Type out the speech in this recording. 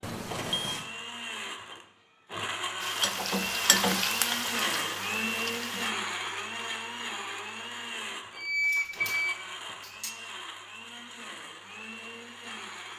(no speech)